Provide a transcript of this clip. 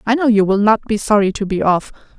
I know you will not be sorry to be off,